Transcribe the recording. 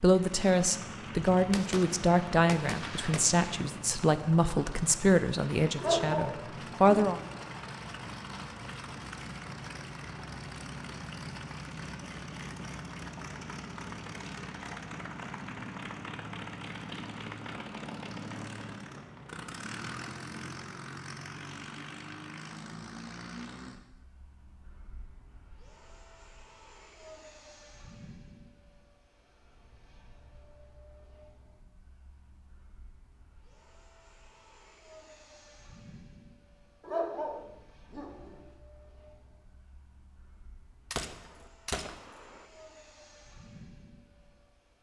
Below the terrace, the garden drew its dark diagram between statues that stood like muffled conspirators on the edge of the shadow. Farther on,